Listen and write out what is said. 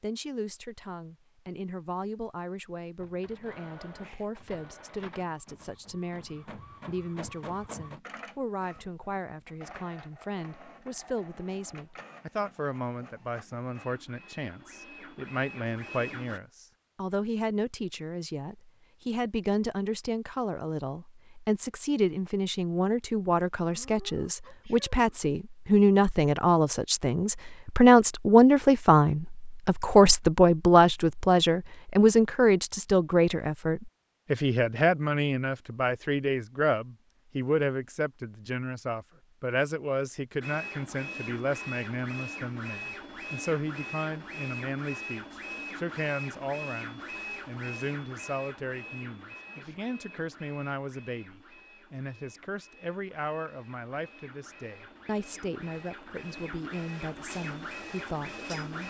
Then she loosed her tongue, and in her voluble Irish way berated her aunt until poor Phibbs stood aghast at such temerity, and even Mr. Watson, who arrived to inquire after his client and friend, was filled with amazement. I thought for a moment that by some unfortunate chance it might land quite near us. Although he had no teacher as yet, he had begun to understand colour a little, and succeeded in finishing 1 or 2 watercolour sketches, which Patsy, who knew nothing at all of such things, pronounced wonderfully fine. Of course the boy blushed with pleasure, and was encouraged to still greater effort. If he had had money enough to buy 3 days' grub, he would have accepted the generous offer. But as it was, he could not consent to be less magnanimous than the man, and so he declined in a manly speech, shook hands all around, and resumed his solitary communions. It began to curse me when I was a baby, and it has cursed every hour of my life to this day. Nice state my rep curtains will be in by the summer, he thought, frowning.